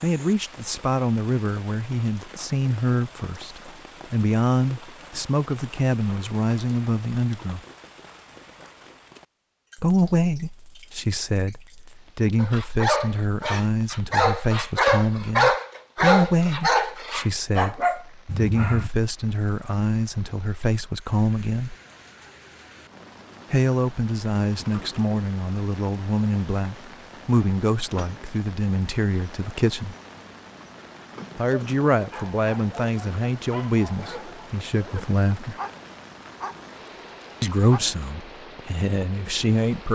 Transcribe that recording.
They had reached the spot on the river where he had seen her first, and beyond, the smoke of the cabin was rising above the undergrowth. "Go away," she said, digging her fist into her eyes until her face was calm again. "Go away," she said, digging her fist into her eyes until her face was calm again. Hale opened his eyes next morning on the little old woman in black, moving ghost-like through the dim interior to the kitchen. "Served you right for blabbing things that ain't your business," he shook with laughter. "She's growed some, and if she ain't